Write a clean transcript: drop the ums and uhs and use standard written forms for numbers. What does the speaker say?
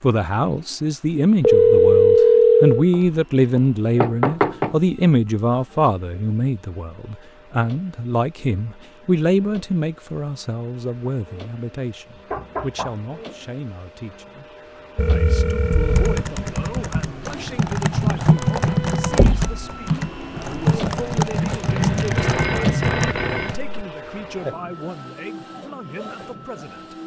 For the house is the image of the world, and we that live and labour in it are the image of our Father who made the world, and, like him, we labour to make for ourselves a worthy habitation, which shall not shame our teacher. I stood to avoid the blow, and rushing to the tripod, seized the spear, and was fallen in against the taking the creature by one leg, flung him at the president.